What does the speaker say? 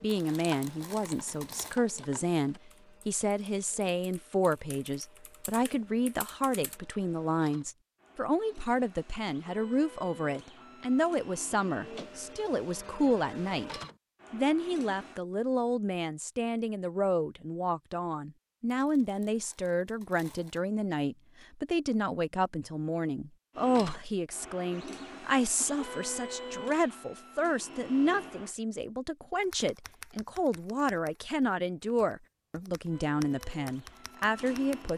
Being a man, he wasn't so discursive as Anne. He said his say in 4 pages, but I could read the heartache between the lines. For only part of the pen had a roof over it, and though it was summer, still it was cool at night. Then he left the little old man standing in the road and walked on. Now and then they stirred or grunted during the night, but they did not wake up until morning. "Oh," he exclaimed, "I suffer such dreadful thirst that nothing seems able to quench it, and cold water I cannot endure," looking down in the pen, after he had put